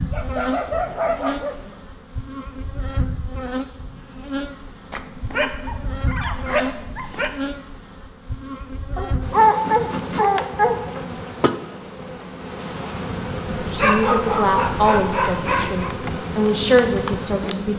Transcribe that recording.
She knew that the glass always spoke the truth, and was sure that this sort would be